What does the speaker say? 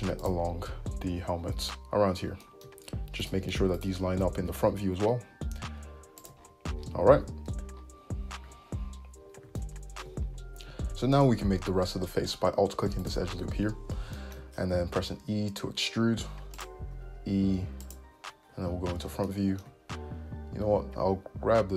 along the helmets around here. Just making sure that these line up in the front view as well. All right. So now we can make the rest of the face by alt-clicking this edge loop here, and then pressing E to extrude, E, and then we'll go into front view. You know what, I'll grab